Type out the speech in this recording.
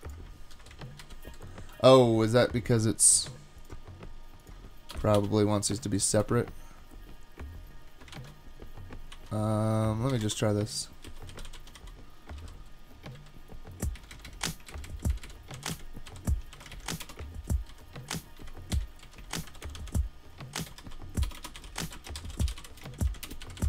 Oh, is that because it's probably wants these to be separate? Let me just try this.